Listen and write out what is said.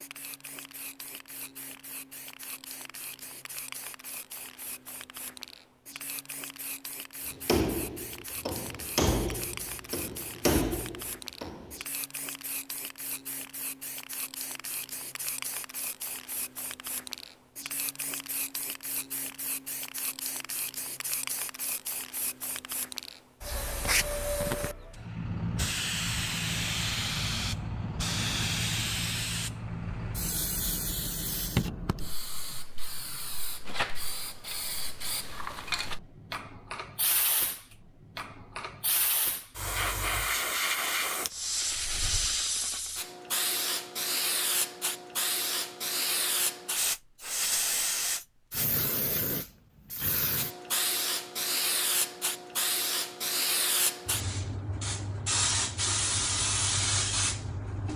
(no speech)